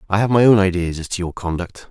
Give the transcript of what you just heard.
I have my own ideas as to your conduct.